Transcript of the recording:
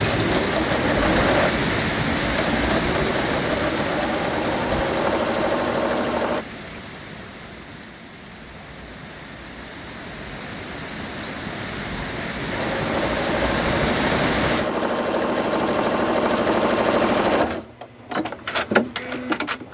(no speech)